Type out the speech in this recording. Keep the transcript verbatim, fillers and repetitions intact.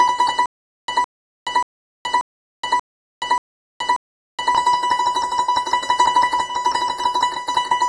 (no speech)